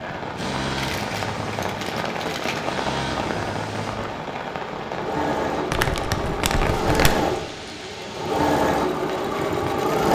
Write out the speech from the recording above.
(no speech)